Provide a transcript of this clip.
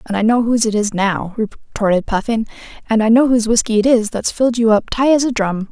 "And I know whose it is now," retorted Puffin, "and I know whose whiskey it is that's filled you up tight as a drum."